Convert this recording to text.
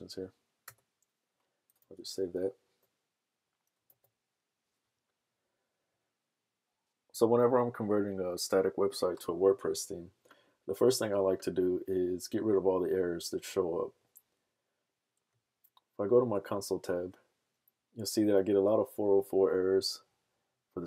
here. I'll just save that. So whenever I'm converting a static website to a WordPress theme, the first thing I like to do is get rid of all the errors that show up. If I go to my console tab, you'll see that I get a lot of 404 errors for the